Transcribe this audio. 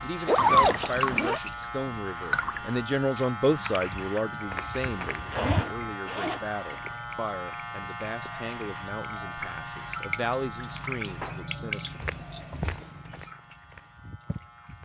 It even excelled the fiery rush at Stone River, and the generals on both sides were largely the same that had fought the earlier great battle, fire, and the vast tangle of mountains and passes, of valleys and streams that Sinistra